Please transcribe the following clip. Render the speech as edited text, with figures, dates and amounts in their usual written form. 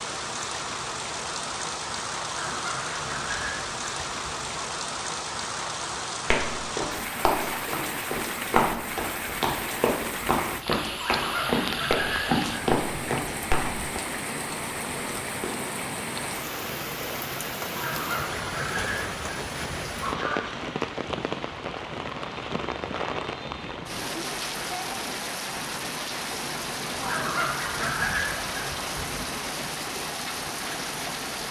(no speech)